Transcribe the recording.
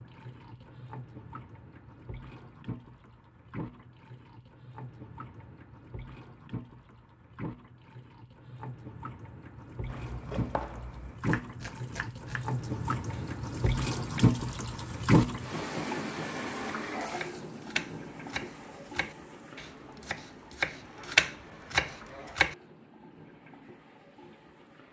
(no speech)